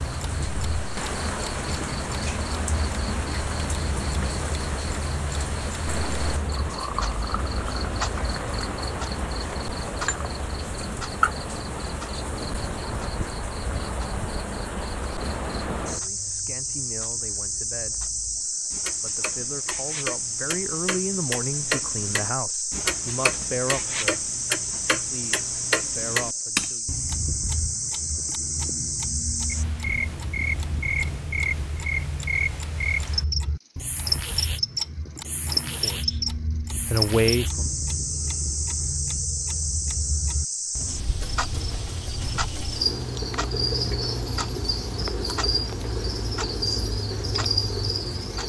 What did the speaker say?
Meal, they went to bed, but the fiddler called her up very early in the morning to clean the house. You must bear up, sir. Please, bear up until you... And away from...